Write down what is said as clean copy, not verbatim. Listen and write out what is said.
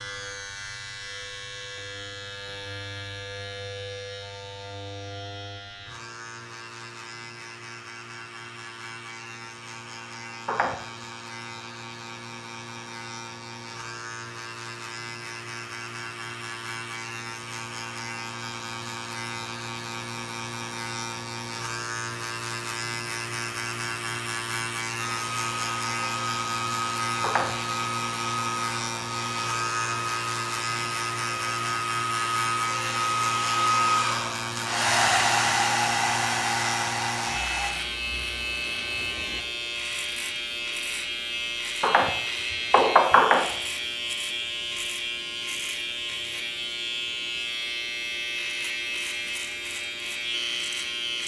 (no speech)